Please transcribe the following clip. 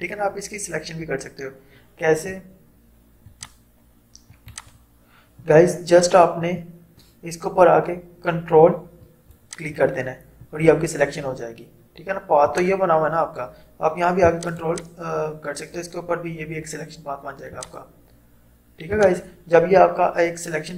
ठीक है ना। आप इसकी सिलेक्शन भी कर सकते हो। कैसे गाइस, जस्ट आपने इसके ऊपर आके कंट्रोल क्लिक कर देना है और ये आपकी सिलेक्शन हो जाएगी, ठीक है ना। पाथ तो ये बना हुआ है ना आपका, आप यहाँ भी आके कंट्रोल कर सकते हो, इसके ऊपर भी ये भी एक सिलेक्शन पाथ बन जाएगा आपका, ठीक है गाइस। जब ये आपका एक सिलेक्शन